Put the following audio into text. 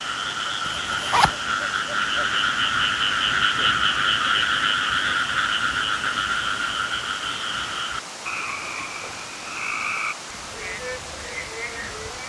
(no speech)